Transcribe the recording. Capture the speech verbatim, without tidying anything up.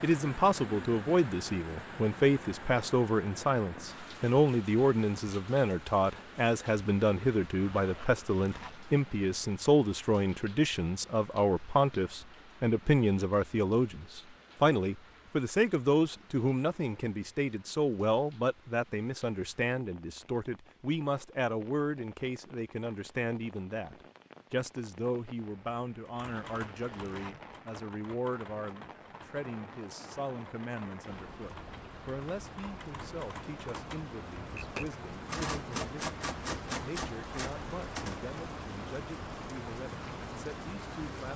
It is impossible to avoid this evil when faith is passed over in silence, and only the ordinances of men are taught, as has been done hitherto by the pestilent, impious, and soul-destroying traditions of our pontiffs and opinions of our theologians. Finally, for the sake of those to whom nothing can be stated so well but that they misunderstand and distort it, we must add a word in case they can understand even that. Just as though he were bound to honor our jugglery as a reward of our treading his solemn commandments underfoot. For unless he himself teach us inwardly his wisdom even in iniquity, nature cannot but condemn it and judge it to be heretic. Set these two